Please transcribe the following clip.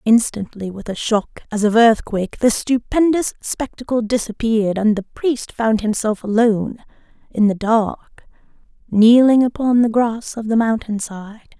Instantly, with a shock as of earthquake, the stupendous spectacle disappeared, and the priest found himself alone, in the dark, kneeling upon the grass of the mountainside.